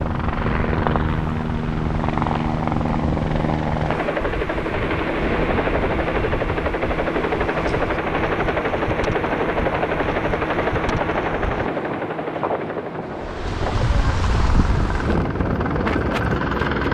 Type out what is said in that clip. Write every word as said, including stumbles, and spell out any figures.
(no speech)